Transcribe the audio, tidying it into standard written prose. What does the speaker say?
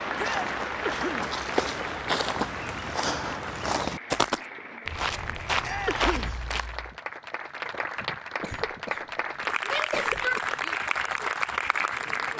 (no speech)